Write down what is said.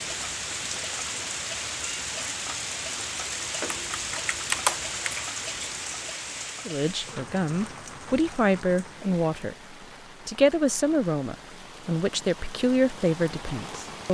Village or gum, woody fibre and water, together with some aroma, on which their peculiar flavour depends.